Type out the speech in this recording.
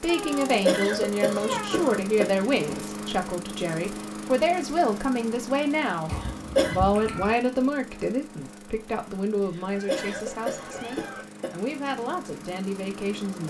Speaking of angels, and you're most sure to hear their wings, chuckled Jerry, for there's Will coming this way now. The ball went wide at the mark, did it? And picked out the window of Miser Chase's house this night? And we've had lots of dandy vacations in